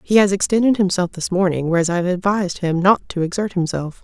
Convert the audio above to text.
He has extended himself this morning, whereas I have advised him not to exert himself.